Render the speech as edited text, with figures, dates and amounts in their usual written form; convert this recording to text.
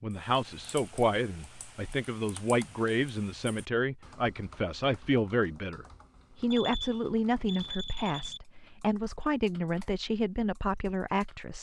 When the house is so quiet and I think of those white graves in the cemetery, I confess I feel very bitter. He knew absolutely nothing of her past and was quite ignorant that she had been a popular actress.